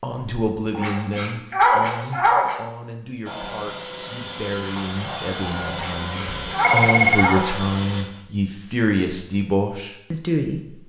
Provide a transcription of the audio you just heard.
On to oblivion then. On and do your part, ye burying Ebony time. On for your time, ye furious debauch. His duty.